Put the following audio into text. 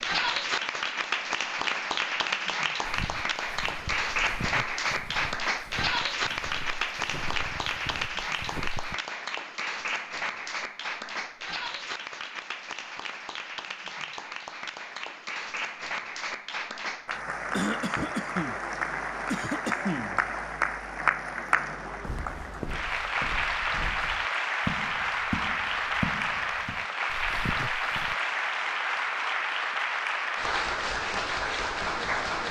(no speech)